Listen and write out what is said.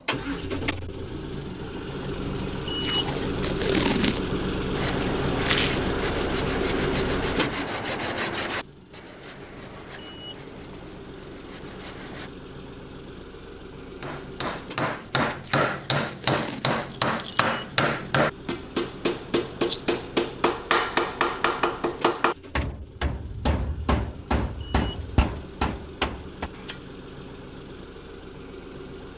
(no speech)